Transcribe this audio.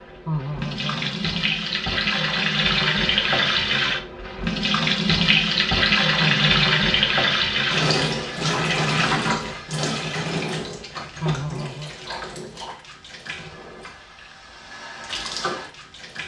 (no speech)